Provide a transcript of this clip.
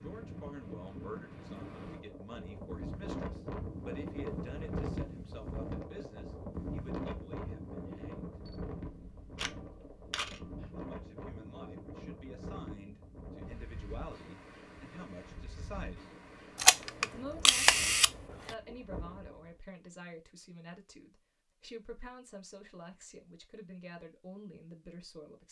George Barnwell murdered his uncle to get money for his mistress, but if he had done it to set himself up in business, he would equally have been hanged. How much of human life should be assigned to individuality, and how much to society? Without any bravado or apparent desire to assume an attitude, she would propound some social axiom which could have been gathered only in the bitter soil of